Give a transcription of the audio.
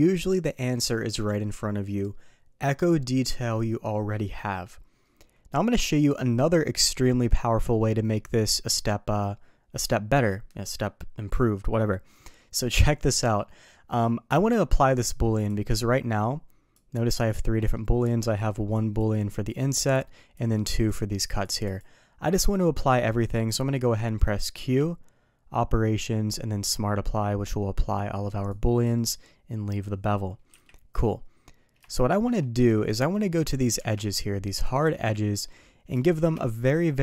Usually the answer is right in front of you. Echo detail you already have. Now I'm going to show you another extremely powerful way to make this a step better, a step improved, whatever. So check this out. I want to apply this Boolean because right now, notice I have 3 different Booleans. I have 1 Boolean for the inset and then 2 for these cuts here. I just want to apply everything, so I'm going to go ahead and press Q, operations, and then smart apply, which will apply all of our Booleans and leave the bevel. Cool. So what I want to do is I want to go to these edges here, these hard edges, and give them a very